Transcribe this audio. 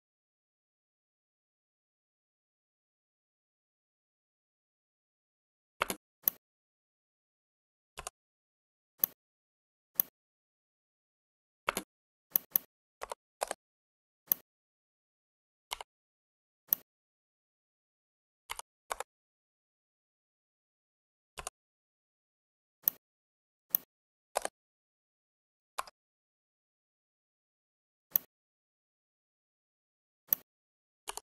(no speech)